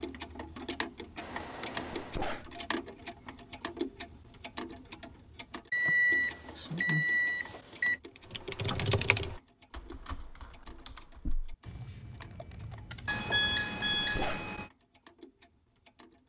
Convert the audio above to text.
(no speech)